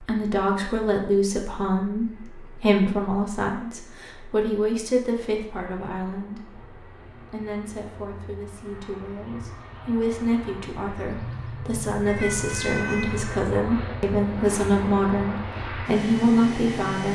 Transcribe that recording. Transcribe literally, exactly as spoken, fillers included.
and the dogs were let loose upon him from all sides. But he wasted the fifth part of Ireland, and then set forth through the sea to Wales. He was nephew to Arthur, the son of his sister, and his cousin, Raven, the son of Modron, and he will not be found